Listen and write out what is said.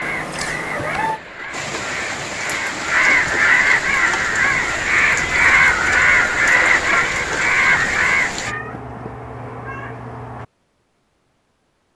(no speech)